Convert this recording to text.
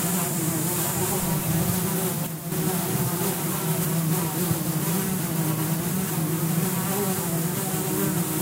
(no speech)